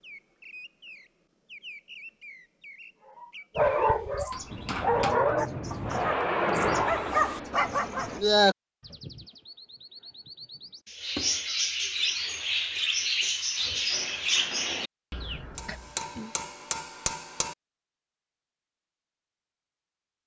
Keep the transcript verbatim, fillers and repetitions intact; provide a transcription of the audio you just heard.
Yeah.